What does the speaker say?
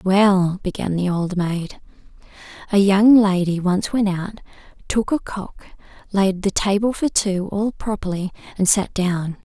"Well," began the old maid, "a young lady once went out, took a cock, laid the table for two all properly, and sat down.